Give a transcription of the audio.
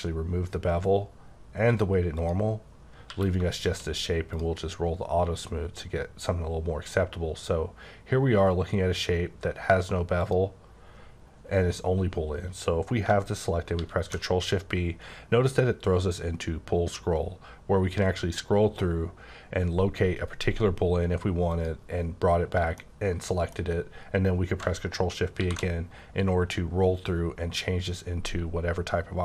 actually remove the bevel and the weight at normal, leaving us just this shape, and we'll just roll the auto smooth to get something a little more acceptable. So here we are looking at a shape that has no bevel and it's only Boolean. So if we have this selected, we press Ctrl-Shift-B, notice that it throws us into pull scroll, where we can actually scroll through and locate a particular Boolean if we want it, and brought it back and selected it, and then we could press Ctrl-Shift-B again in order to roll through and change this into whatever type of